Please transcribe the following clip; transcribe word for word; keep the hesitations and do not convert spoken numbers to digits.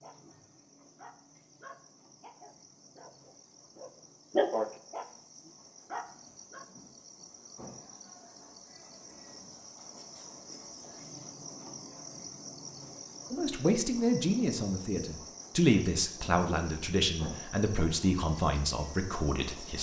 Almost wasting their genius on the theatre to leave this cloudland of tradition and approach the confines of recorded history.